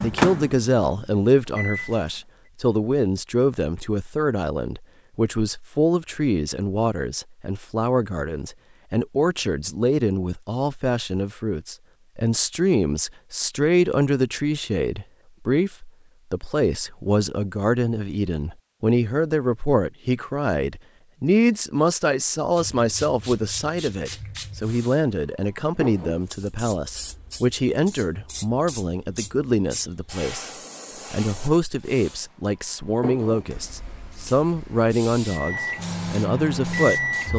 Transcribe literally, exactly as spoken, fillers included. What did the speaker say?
They killed the gazelle and lived on her flesh, till the winds drove them to a third island, which was full of trees and waters, and flower gardens, and orchards laden with all fashion of fruits, and streams strayed under the tree shade. Brief, the place was a Garden of Eden. When he heard their report, he cried, "Needs must I solace myself with a sight of it." So he landed and accompanied them to the palace, which he entered, marveling at the goodliness of the place. And a host of apes, like swarming locusts, some riding on dogs, and others afoot, till